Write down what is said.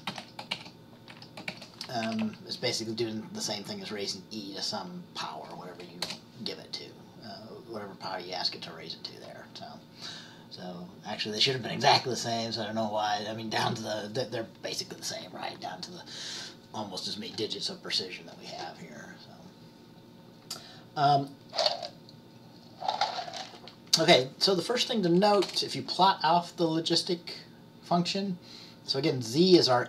is basically doing the same thing as raising E to some power, whatever you give it to, whatever power you ask it to raise it to there. So actually they should have been exactly the same, so I don't know why. I mean, down to they're basically the same, right? Down to the almost as many digits of precision that we have here. So. Okay, so the first thing to note, if you plot out the logistic function, so again, z is our